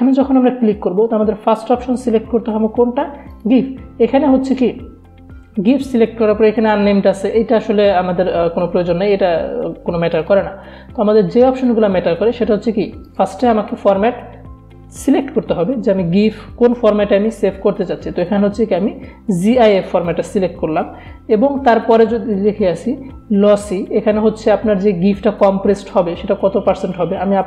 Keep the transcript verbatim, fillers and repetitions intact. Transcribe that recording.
এখানে যখন আমরা ক্লিক করব তো আমাদের ফার্স্ট অপশন সিলেক্ট করতে হবে কোনটা, গিভ। এখানে হচ্ছে কি গিফট সিলেক্ট করার পরে এখানে আননেমড আছে, এটা আসলে আমাদের কোনো প্রয়োজন নেই, এটা কোনো ম্যাটার করে না। তো আমাদের যে অপশনগুলো ম্যাটার করে সেটা হচ্ছে কি ফার্স্টে আমাকে ফরম্যাট সিলেক্ট করতে হবে যে আমি গিফ কোন ফরম্যাটে আমি সেভ করতে চাচ্ছি। তো এখানে হচ্ছে কি আমি জিআইএফ ফরম্যাটটা সিলেক্ট করলাম এবং তারপরে যদি লিখে আসি লসি, এখানে হচ্ছে আপনার যে গিফটটা কম্প্রেসড হবে সেটা কত পার্সেন্ট হবে আমি